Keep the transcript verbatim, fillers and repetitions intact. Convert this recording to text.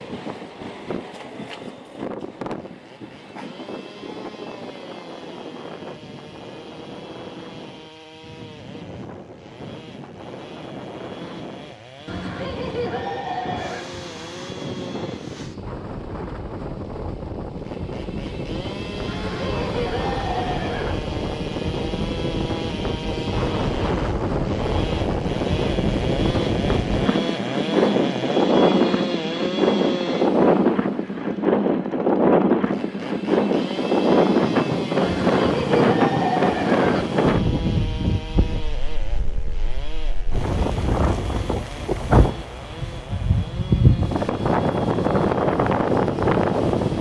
(no speech)